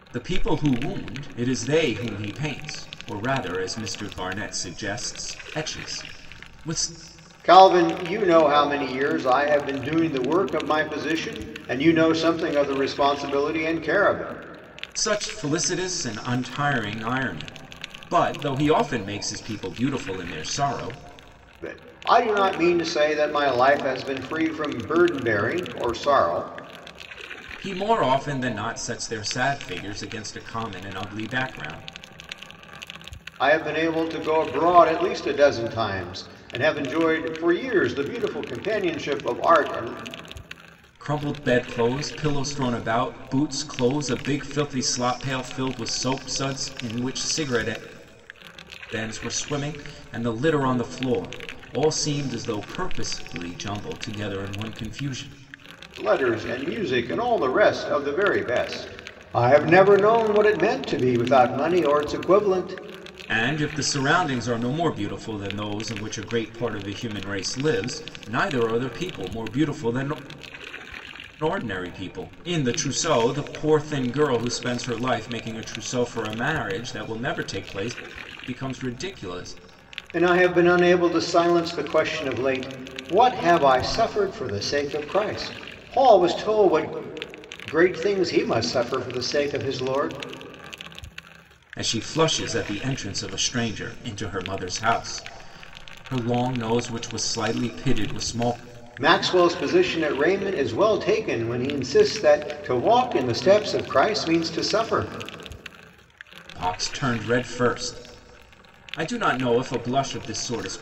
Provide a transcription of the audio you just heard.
The people who wound, it is they whom he paints, or rather, as Mr. Garnett suggests, etches. Calvin, you know how many years I have been doing the work of my position, and you know something of the responsibility and care of it. Such felicitous and untiring irony. But, though he often makes his people beautiful in their sorrow, I do not mean to say that my life has been free from burden-bearing or sorrow. He more often than not sets their sad figures against a common and ugly background. I have been able to go abroad at least a dozen times, and have enjoyed for years the beautiful companionship of art and crumpled bedclothes, pillows thrown about, boots, clothes, a big filthy slop pail filled with soap suds in which cigarette ends were swimming, and the litter on the floor. All seemed as though purposefully jumbled together in one confusion. Letters and music and all the rest of the very best. I have never known what it meant to be without money or its equivalent. And if the surroundings are no more beautiful than those in which a great part of the human race lives, neither are the people more beautiful than ordinary people. In the trousseau, the poor thin girl who spends her life making a trousseau for a marriage that will never take place becomes ridiculous. And I have been unable to silence the question of late, what have I suffered for the sake of Christ? Paul was told what great things he must suffer for the sake of his Lord. As she flushes at the entrance of a stranger into her mother's house, her long nose, which was slightly pitted with small... Maxwell's position at Raymond is well taken when he insists that to walk in the steps of Christ means to suffer. Pox turned red first. I do not know if a blush of this sort is